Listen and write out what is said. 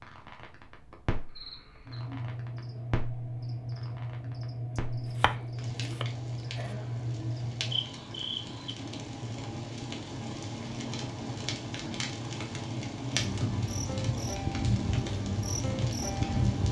(no speech)